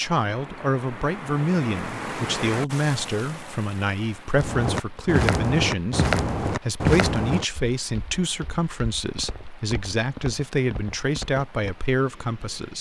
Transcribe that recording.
child are of a bright vermilion, which the old master, from a naive preference for clear definitions, has placed on each face in 2 circumferences, as exact as if they had been traced out by a pair of compasses.